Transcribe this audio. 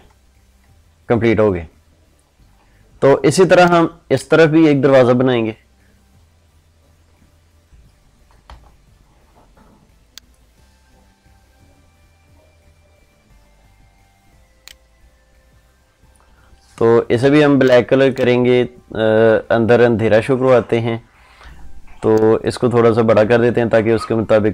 Complete हो गए। तो इसी तरह हम इस तरफ भी एक दरवाजा बनाएंगे। तो इसे भी हम ब्लैक कलर करेंगे, अंदर अंधेरा शो करवाते हैं। तो इसको थोड़ा सा बड़ा कर देते हैं ताकि उसके मुताबिक